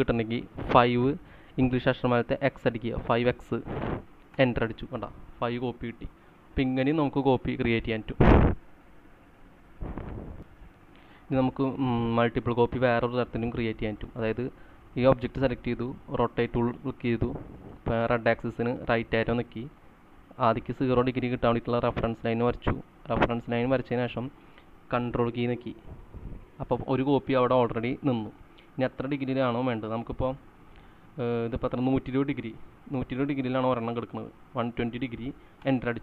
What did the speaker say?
കിട്ടണമെങ്കിൽ 5 English അക്ഷരമാലത്തെ X അടിക്കുക, 5x enter അടിച്ചു, കണ്ട 5 കോപ്പി കിട്ടി. അപ്പോൾ ഇങ്ങനെയും നമുക്ക് കോപ്പി ക്രിയേറ്റ് ചെയ്യാൻ പറ്റും. ഇനി നമുക്ക് മൾട്ടിപ്പിൾ കോപ്പി വേറൊരു തരത്തിലും ക്രിയേറ്റ് ചെയ്യാൻ പറ്റും. അതായത് ഈ ഒബ്ജക്റ്റ് സെലക്ട് ചെയ്തു, റൊട്ടേറ്റ് ടൂൾ ക്ലിക്ക് ചെയ്തു, ഇപ്പോൾ റെഡ് ആക്സിസിന് റൈറ്റ് ആരോ നോക്കി ആദ്യക്ക് 0 ഡിഗ്രി കിട്ടാൻ വേണ്ടിയിട്ടുള്ള റെഫറൻസ് ലൈൻ വരച്ചു. റെഫറൻസ് ലൈൻ വരച്ചതിന് ശേഷം കൺട്രോൾ കീ നോക്കി, അപ്പോൾ ഒരു കോപ്പി അവിടെ ഓൾറെഡി നിന്നു. ഇനി എത്ര ഡിഗ്രിയിലാണോ വേണ്ടത്, നമുക്കിപ്പോൾ ഇതിപ്പോൾ എത്ര 120 ഡിഗ്രി, 120 ഡിഗ്രിയിലാണ് ഒരെണ്ണം കിടക്കുന്നത്, 120 ഡിഗ്രി എൻ്റർ അടിച്ചു.